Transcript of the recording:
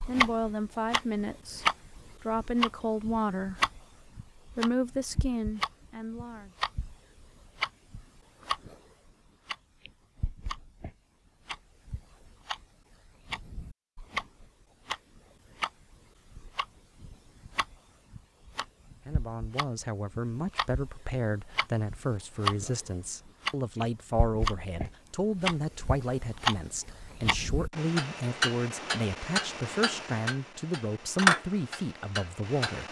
Then boil them 5 minutes. Drop into cold water. Remove the skin and lard. Hannibal was, however, much better prepared than at first for resistance. Of light far overhead told them that twilight had commenced, and shortly afterwards they attached the first strand to the rope some 3 feet above the water.